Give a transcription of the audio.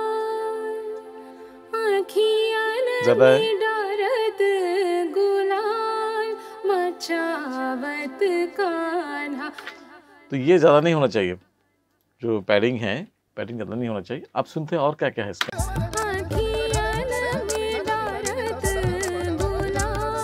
ज़बर तो ये ज़्यादा नहीं होना चाहिए, जो पैडिंग है पैडिंग ज़्यादा नहीं होना चाहिए। आप सुनते हैं और क्या क्या है इसका।